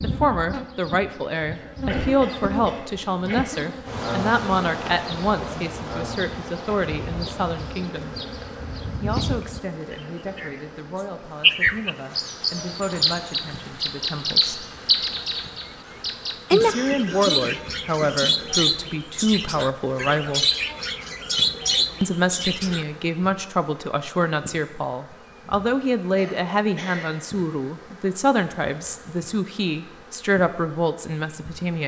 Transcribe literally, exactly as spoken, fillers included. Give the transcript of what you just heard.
The former, the rightful heir, appealed for help to Shalmaneser, and that monarch at once hastened to assert his authority in the southern kingdom. He also extended and redecorated the royal palace at Nineveh and devoted much attention to the temples. The Syrian warlord, however, proved to be too powerful a rival. The kings of Mesopotamia gave much trouble to Ashur-natsir-pal. Although he had laid a heavy hand on Suru, the southern tribes, the Suhi, stirred up revolts in Mesopotamia